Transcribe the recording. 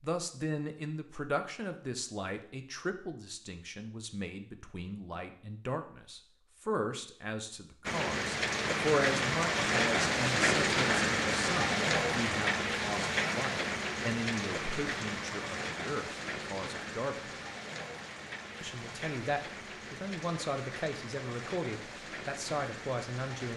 Thus then, in the production of this light, a triple distinction was made between light and darkness. First, as to the cause, for as much as in the substance of the sun we have the cause of light, and in the opaque nature of the earth the cause of darkness. I will tell you that if only one side of the case is ever recorded, that side acquires an undue